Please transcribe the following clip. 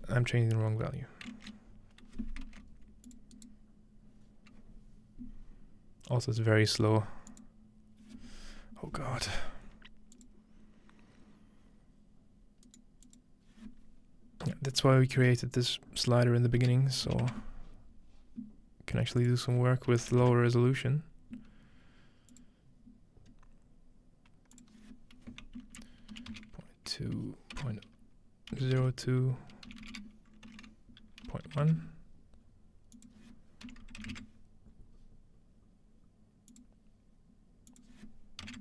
I'm changing the wrong value. Also, it's very slow. Oh god. That's why we created this slider in the beginning, so we can actually do some work with lower resolution. .2, .02, .1.